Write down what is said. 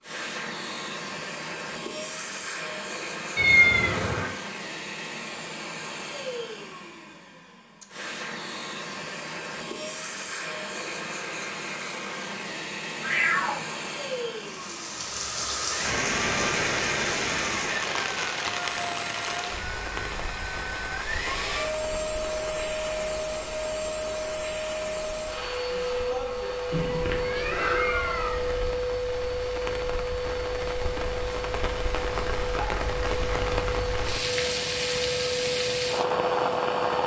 (no speech)